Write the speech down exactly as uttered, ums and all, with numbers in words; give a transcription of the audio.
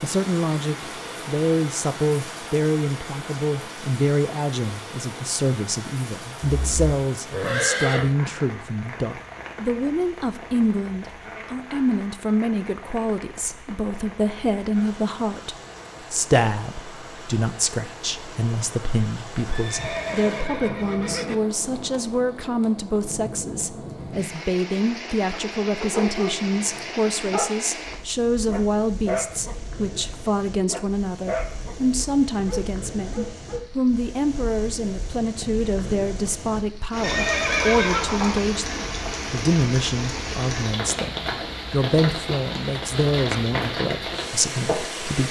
A certain logic, very supple, very implacable, and very agile, is at the service of evil, and excels in stabbing truth in the dark. The women of England are eminent for many good qualities, both of the head and of the heart. Stab, do not scratch, unless the pin be poisoned. Their public ones were such as were common to both sexes, as bathing, theatrical representations, horse races, shows of wild beasts, which fought against one another, and sometimes against men, whom the emperors in the plenitude of their despotic power ordered to engage them. The diminution augments them. Your bent form makes theirs more athletic, to be